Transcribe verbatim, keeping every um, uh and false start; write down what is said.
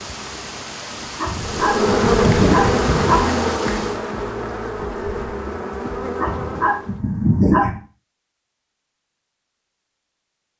(no speech)